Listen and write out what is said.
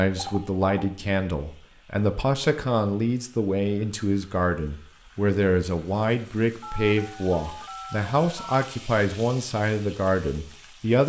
with the lighted candle, and the Pasha Khan leads the way into his garden, where there is a wide brick-paved walk. The house occupies one side of the garden, the other